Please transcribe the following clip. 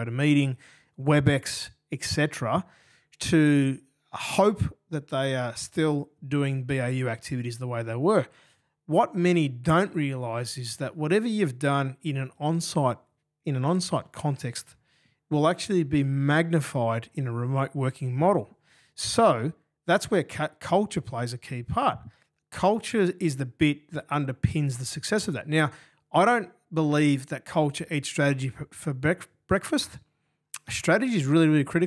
a meeting, WebEx, etc., to hope that they are still doing BAU activities the way they were. What many don't realise is that whatever you've done in an on-site context will actually be magnified in a remote working model. So that's where culture plays a key part. Culture is the bit that underpins the success of that. Now, I don't believe that culture eats strategy for breakfast. Strategy is really, really critical.